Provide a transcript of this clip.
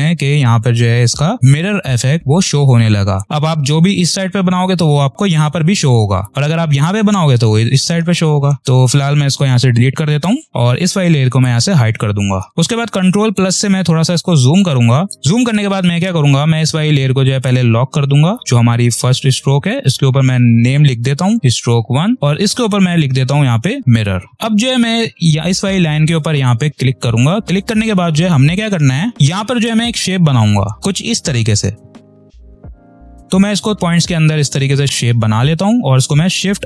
हैं कि यहाँ पर जो है इसका मिरर इफेक्ट वो शो होने लगा। अब आप जो भी इस साइड पे बनाओगे तो वो आपको यहाँ पर भी शो होगा, और अगर आप यहाँ पे बनाओगे तो वो इस साइड पे शो होगा। तो फिलहाल मैं इसको यहाँ से डिलीट कर देता हूँ और इस वाली लेयर को मैं यहाँ से हाइड कर दूंगा। उसके बाद Ctrl+ से मैं थोड़ा सा इसको जूम करूंगा। जूम करने के बाद मैं क्या करूंगा, मैं इस वाली लेयर को जो है पहले लॉक कर दूंगा। जो हमारी फर्स्ट स्ट्रोक है इसके ऊपर मैं नेम लिख देता हूँ stroke 1 और इसके ऊपर मैं लिख देता हूँ यहाँ पे मिरर। अब जो है मैं इस वाली लाइन के ऊपर यहाँ पे क्लिक करूंगा। क्लिक करने के बाद जो है हमने क्या करना है, यहाँ पर जो है मैं एक शेप बनाऊंगा कुछ इस तरीके से। तो मैं इसको पॉइंट्स के अंदर इस तरीके से शेप बना लेता हूँ और इसको मैं Shift